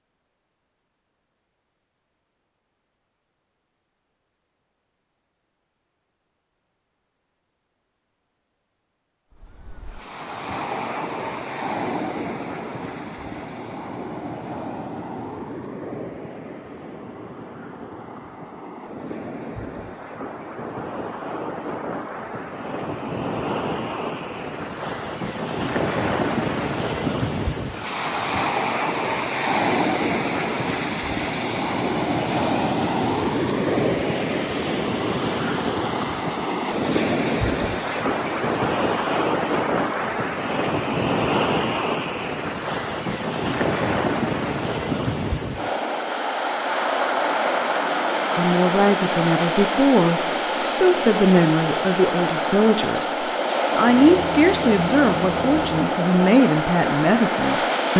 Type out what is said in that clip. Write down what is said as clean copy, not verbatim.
and more ragged than ever before, so said the memory of the oldest villagers. I need scarcely observe what fortunes have been made in patent medicines.